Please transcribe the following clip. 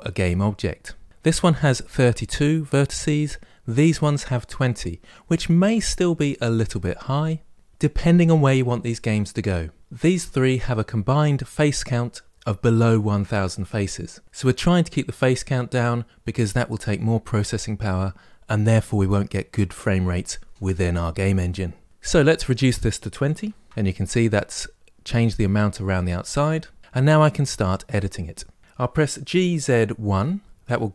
a game object. This one has 32 vertices, these ones have 20, which may still be a little bit high, depending on where you want these games to go. These three have a combined face count of below 1000 faces. So we're trying to keep the face count down because that will take more processing power and therefore we won't get good frame rates within our game engine. So let's reduce this to 20 and you can see that's changed the amount around the outside, and now I can start editing it. I'll press GZ1, that will